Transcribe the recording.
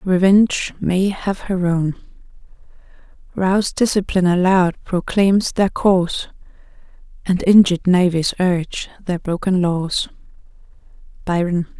Revenge may have her own. Roused discipline aloud proclaims their cause, and injured navies urge their broken laws. Byron.